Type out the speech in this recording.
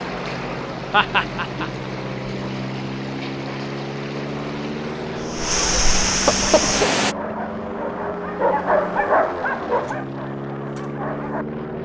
(no speech)